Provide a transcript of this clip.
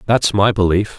That's my belief.